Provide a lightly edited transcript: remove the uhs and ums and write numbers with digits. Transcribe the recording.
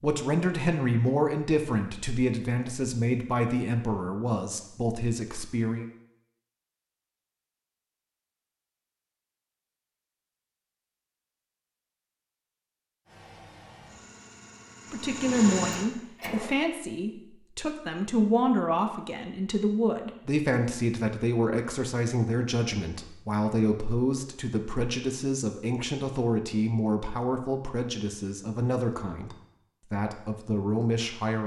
What rendered Henry more indifferent to the advances made by the Emperor was both his experience particular morning, the fancy took them to wander off again into the wood. They fancied that they were exercising their judgment, while they opposed to the prejudices of ancient authority more powerful prejudices of another kind, that of the Romish hierarchy.